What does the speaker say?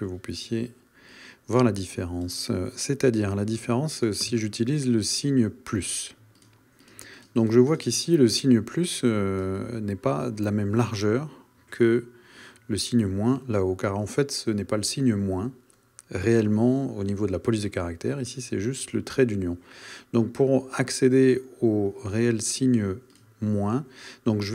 que vous puissiez voir la différence. C'est-à-dire la différence si j'utilise le signe plus. Donc je vois qu'ici le signe plus n'est pas de la même largeur que le signe moins là-haut, car en fait ce n'est pas le signe moins réellement au niveau de la police de caractère, ici c'est juste le trait d'union. Donc pour accéder au réel signe moins, donc je